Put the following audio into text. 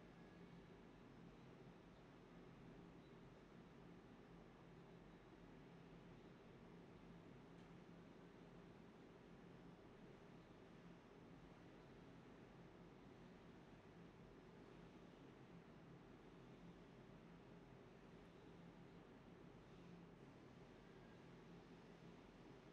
(no speech)